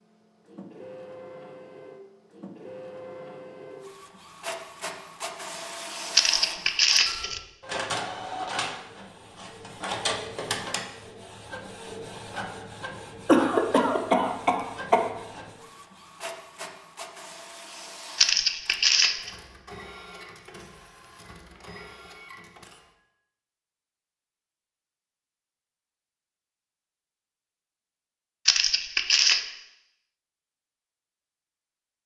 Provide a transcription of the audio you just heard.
(no speech)